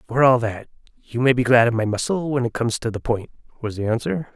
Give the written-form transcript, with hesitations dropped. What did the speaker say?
For all that, you may be glad of my muscle when it comes to the point, was the answer.